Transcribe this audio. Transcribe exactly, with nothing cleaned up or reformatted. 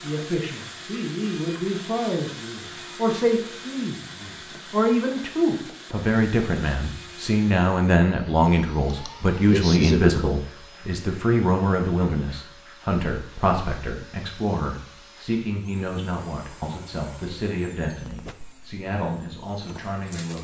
The efficiency would be five years, or say three years, or even two. A very different man, seen now and then at long intervals, but usually invisible, is the free roamer of the wilderness, hunter, prospector, explorer, seeking he knows not what, calls itself the City of Destiny. Seattle is also charmingly located.